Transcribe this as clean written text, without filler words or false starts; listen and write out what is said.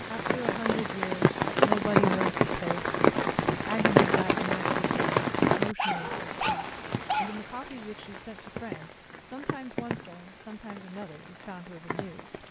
After 100 years, nobody knows the place. I have been back in Africa, emotionally and in the copy which you sent to France, sometimes one form, sometimes another is found to have been used.